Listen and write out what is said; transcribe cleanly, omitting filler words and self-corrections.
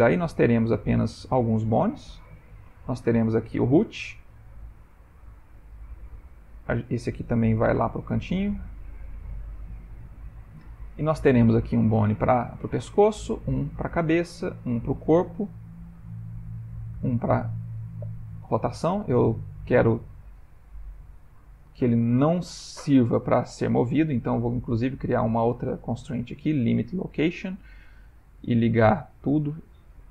Aí nós teremos apenas alguns bônus. Nós teremos aqui o root. Esse aqui também vai lá para o cantinho. E nós teremos aqui um bônus para o pescoço, um para a cabeça, um para o corpo, um para rotação. Eu quero que ele não sirva para ser movido, então eu vou inclusive criar uma outra constraint aqui, limit location, e ligar tudo